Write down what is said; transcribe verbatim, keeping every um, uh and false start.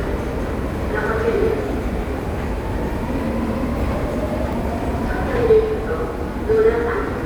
(no speech)